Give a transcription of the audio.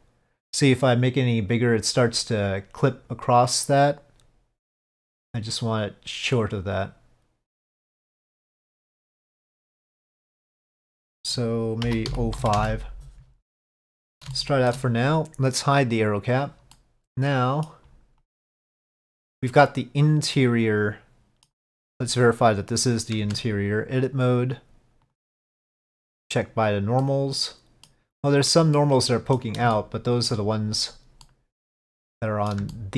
See, if I make it any bigger, it starts to clip across that. I just want it short of that. So maybe 0.5. Let's try that for now. Let's hide the arrow cap. Now, we've got the interior. Let's verify that this is the interior. Edit mode. Check by the normals. Well, there's some normals that are poking out, but those are the ones that are on